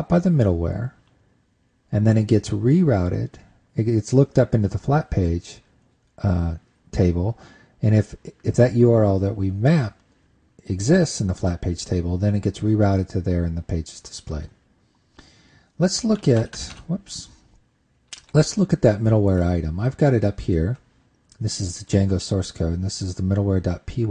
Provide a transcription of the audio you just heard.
by the middleware, and then it gets rerouted. It gets looked up into the flat page table, and if that URL that we mapped exists in the flat page table, then it gets rerouted to there and the page is displayed. Let's look at, let's look at that middleware item. I've got it up here. This is the Django source code, and this is the middleware.py